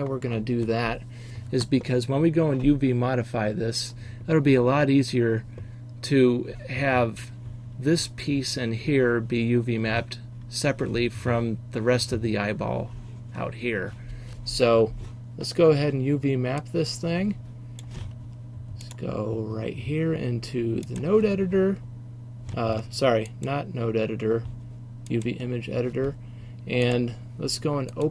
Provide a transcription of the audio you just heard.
we're going to do that is because when we go and UV modify this, it'll be a lot easier to have this piece in here be UV mapped separately from the rest of the eyeball out here. So let's go ahead and UV map this thing. Let's go right here into the node editor. Sorry, not node editor, UV image editor. And let's go and open